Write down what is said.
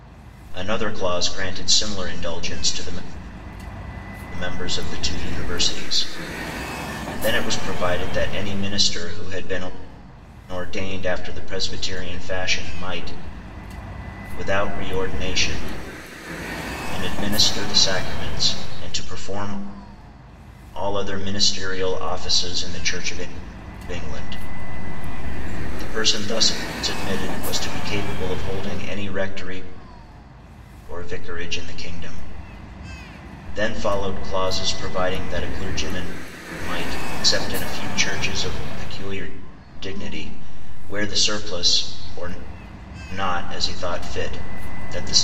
Another clause granted similar indulgence to the members of the two universities. Then it was provided that any minister who had been ordained after the Presbyterian fashion might, without reordination, and administer the sacraments, and to perform all other ministerial offices in the Church of England. The person thus admitted was to be capable of holding any rectory or vicarage in the kingdom. Then followed clauses providing that a clergyman might, except in a few churches of peculiar dignity, wear the surplice or not as he thought fit, that the